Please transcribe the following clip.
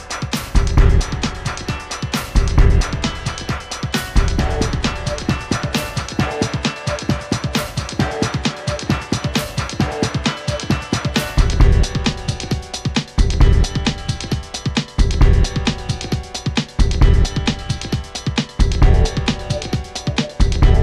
(no speech)